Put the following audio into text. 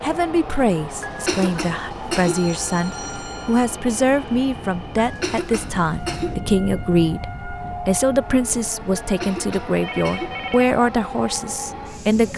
"Heaven be praised," exclaimed the vazir's son, "who has preserved me from death at this time." The king agreed, and so the princess was taken to the graveyard. "Where are the horses and the